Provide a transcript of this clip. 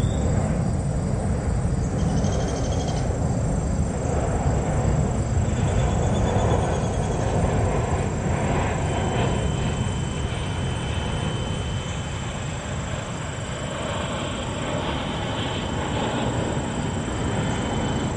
(no speech)